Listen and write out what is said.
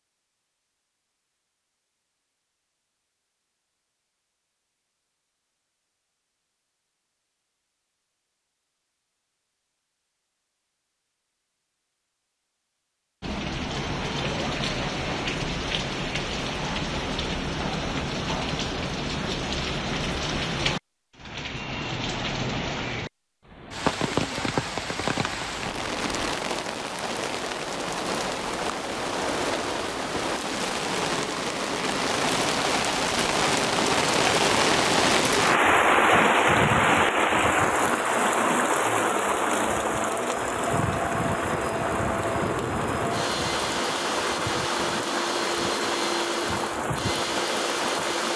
(no speech)